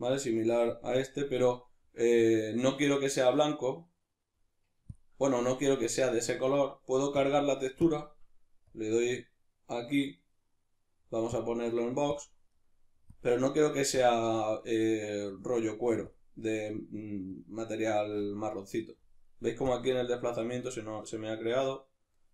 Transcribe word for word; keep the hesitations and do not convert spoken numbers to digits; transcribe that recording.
¿vale? Similar a este, pero eh, no quiero que sea blanco. Bueno, no quiero que sea de ese color. Puedo cargar la textura. Le doy aquí. Vamos a ponerlo en box. Pero no quiero que sea eh, rollo cuero, de mm, material marroncito. ¿Veis como aquí en el desplazamiento se, no, se me ha creado?